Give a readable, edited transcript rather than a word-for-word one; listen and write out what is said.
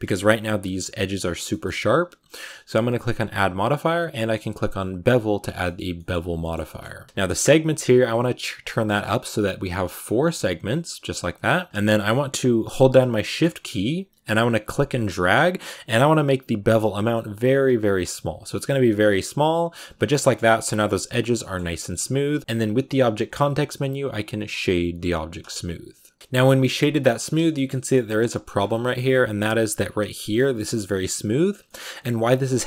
because right now these edges are super sharp. So I'm going to click on add modifier, and I can click on bevel to add a bevel modifier. Now the segments here, I want to turn that up so that we have 4 segments, just like that. And then I want to hold down my shift key, and I want to click and drag, and I want to make the bevel amount very, very small. So it's going to be very small, but just like that. So now those edges are nice and smooth. And then with the object context menu, I can shade the object smooth. Now, when we shaded that smooth, you can see that there is a problem right here, and that is that right here, this is very smooth. And why this is